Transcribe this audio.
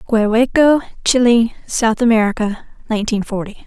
Huehueco, Chile, South America, 1940.